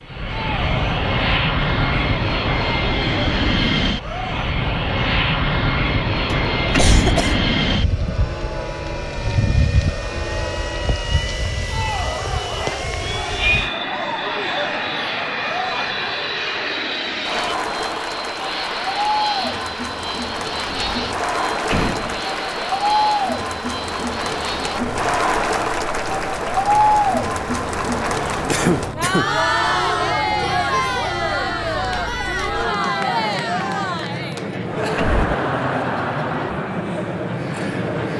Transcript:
(no speech)